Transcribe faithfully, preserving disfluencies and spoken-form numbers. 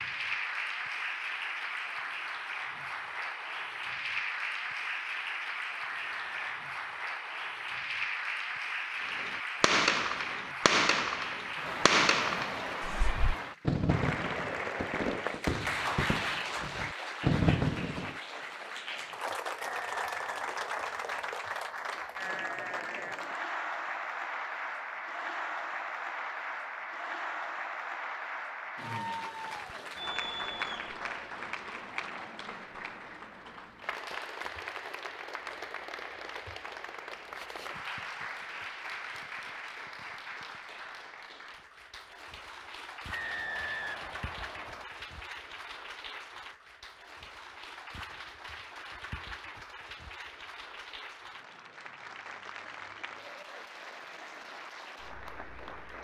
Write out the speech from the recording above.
(no speech)